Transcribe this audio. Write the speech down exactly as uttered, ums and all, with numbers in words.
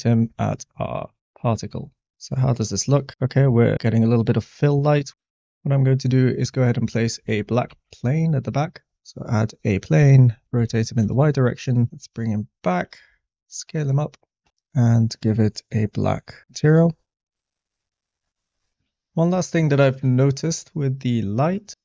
him at our particle. So how does this look? Okay, we're getting a little bit of fill light. What I'm going to do is go ahead and place a black plane at the back. So add a plane, rotate him in the Y direction. Let's bring him back, scale him up, and give it a black material. One last thing that I've noticed with the light